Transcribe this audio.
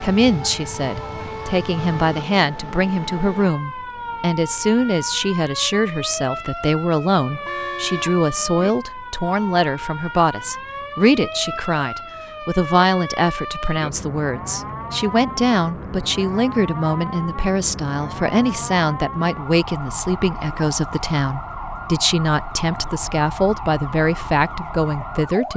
"Come in," she said, taking him by the hand to bring him to her room, and as soon as she had assured herself that they were alone, she drew a soiled, torn letter from her bodice. "Read it!" she cried, with a violent effort to pronounce the words. She went down, but she lingered a moment in the peristyle for any sound that might waken the sleeping echoes of the town. Did she not tempt the scaffold by the very fact of going thither